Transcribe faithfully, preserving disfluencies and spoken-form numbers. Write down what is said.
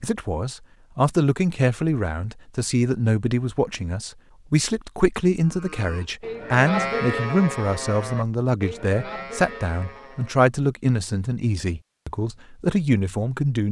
As it was, after looking carefully round to see that nobody was watching us, we slipped quickly into the carriage and, making room for ourselves among the luggage there, sat down and tried to look innocent and easy, that a uniform can do